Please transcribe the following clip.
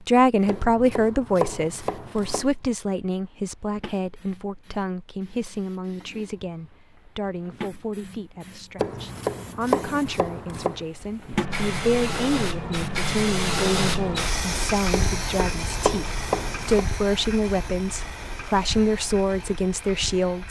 Dragon had probably heard the voices, for swift as lightning, his black head and forked tongue came hissing among the trees again, darting full 40 feet at a stretch. On the contrary, answered Jason, he was very angry with me for turning the blazing horns and sawing the dragon's teeth, stood flourishing their weapons, clashing their swords against their shields,